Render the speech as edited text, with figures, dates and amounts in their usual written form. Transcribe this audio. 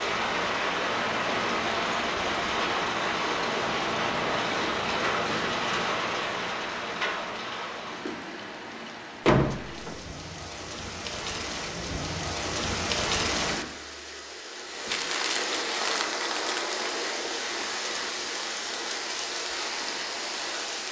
(no speech)